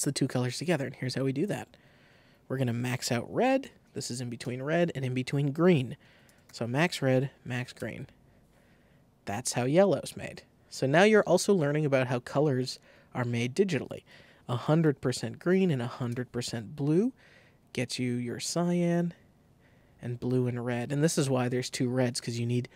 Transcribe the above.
the two colors together. And here's how we do that. We're going to max out red. This is in between red and in between green. So max red, max green. That's how yellow's made. So now you're also learning about how colors are made digitally. 100% green and 100% blue gets you your cyan and blue and red. And this is why there's two reds, because you need